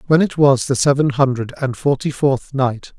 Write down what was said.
When it was the 744th Night,